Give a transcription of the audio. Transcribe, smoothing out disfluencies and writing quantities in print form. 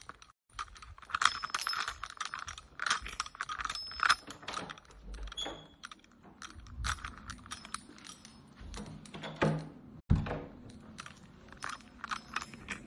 (no speech)